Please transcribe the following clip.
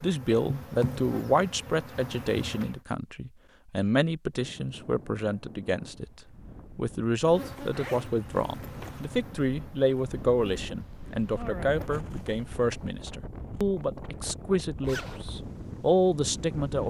This bill led to widespread agitation in the country, and many petitions were presented against it, with the result that it was withdrawn. The victory lay with the coalition, and Dr. Kuiper became First Minister. But exquisite lips, all the stigmata of